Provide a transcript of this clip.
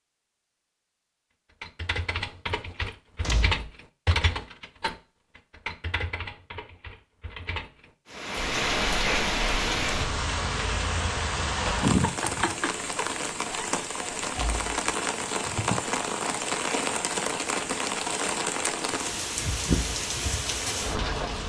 (no speech)